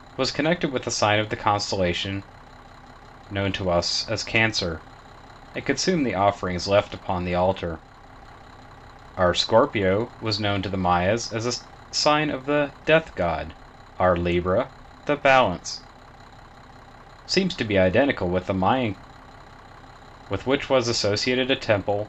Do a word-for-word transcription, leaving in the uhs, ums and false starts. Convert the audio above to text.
was connected with a sign of the constellation known to us as Cancer. It consumed the offerings left upon the altar. Our Scorpio was known to the Mayas as a sign of the death god. Our Libra, the balance. Seems to be identical with the Mayan, with which was associated a temple